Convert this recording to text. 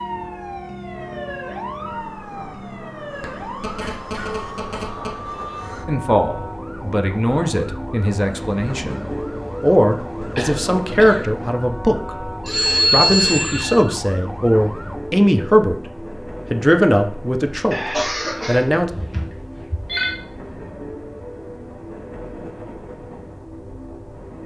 and fall, but ignores it in his explanation. Or as if some character out of a book, Robinson Crusoe, say, or Amy Herbert, had driven up with a trunk and announced,